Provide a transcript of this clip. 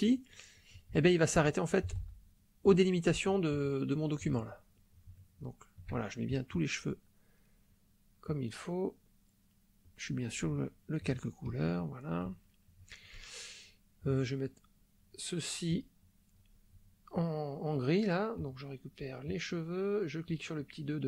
sorti, eh bien il va s'arrêter en fait aux délimitations de mon document là. Donc voilà, je mets bien tous les cheveux comme il faut. Je suis bien sur le calque couleur, voilà. Je vais mettre ceci en gris là, donc je récupère les cheveux, je clique sur le petit 2 de